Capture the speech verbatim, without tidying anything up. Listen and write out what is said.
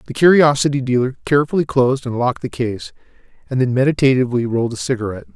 The curiosity dealer carefully closed and locked the case, and then meditatively rolled a cigarette.